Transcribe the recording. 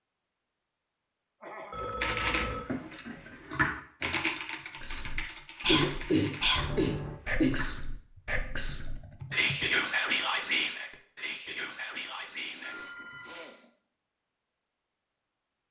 (no speech)